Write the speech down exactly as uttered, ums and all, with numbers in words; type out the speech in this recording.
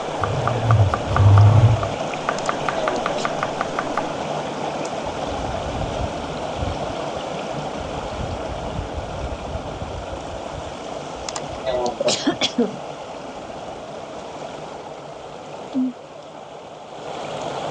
(no speech)